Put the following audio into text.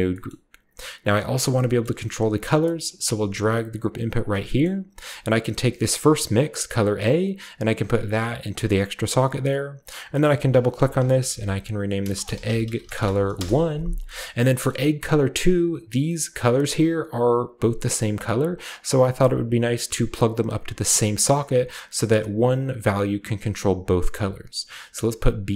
node group. Now I also want to be able to control the colors, so we'll drag the group input right here, and I can take this first mix, color A, and I can put that into the extra socket there, and then I can double click on this, and I can rename this to egg color 1, and then for egg color 2, these colors here are both the same color, so I thought it would be nice to plug them up to the same socket so that one value can control both colors. So let's put B